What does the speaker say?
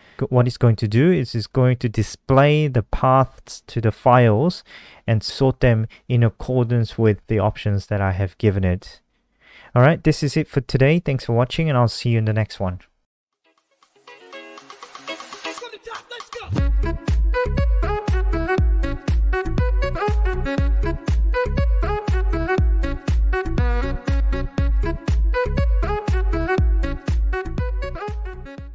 what it's going to do is it's going to display the paths to the files and sort them in accordance with the options that I have given it. Alright, this is it for today. Thanks for watching, and I'll see you in the next one.